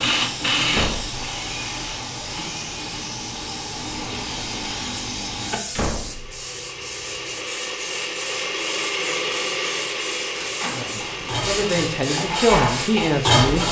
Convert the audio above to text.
Everything tastes killing. He answered me.